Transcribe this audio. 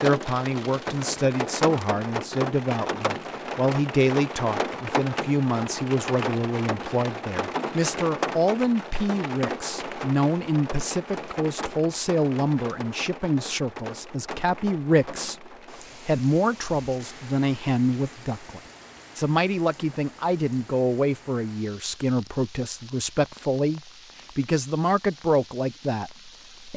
Thereupon he worked and studied so hard and so devoutly, while he daily taught, within a few months he was regularly employed there. Mr. Alden P. Ricks, known in Pacific Coast wholesale lumber and shipping circles as Cappy Ricks, had more troubles than a hen with duckling. "It's a mighty lucky thing I didn't go away for a year," Skinner protested respectfully, "because the market broke like that.